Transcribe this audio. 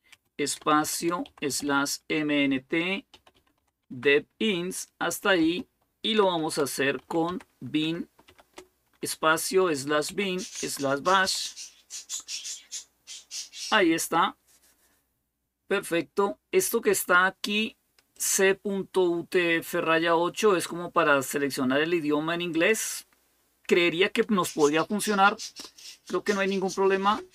espacio /mnt devins hasta ahí, y lo vamos a hacer con bin espacio /bin /bash. Ahí está. Perfecto. Esto que está aquí, c.utf-8, es como para seleccionar el idioma en inglés. Creería que nos podría funcionar. Creo que no hay ningún problema.